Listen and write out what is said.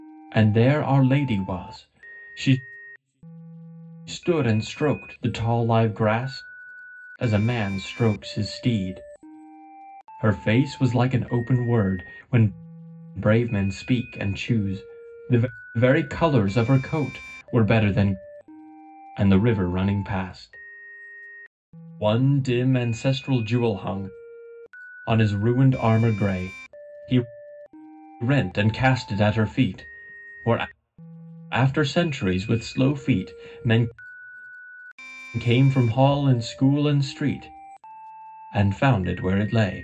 And there Our Lady was. She stood and stroked the tall live grass as a man strokes his steed. Her face was like an open word when brave men speak and choose. The very colors of her coat were better than and the river running past. One dim ancestral jewel hung on his ruined armor grey. He rent and cast it at her feet, where after centuries with slow feet men came from hall and school and street, and found it where it lay.